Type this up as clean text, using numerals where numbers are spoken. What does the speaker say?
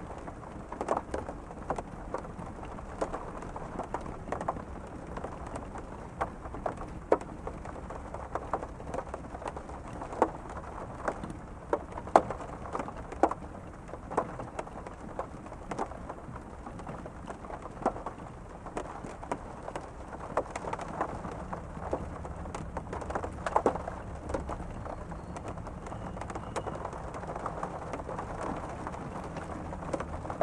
(no speech)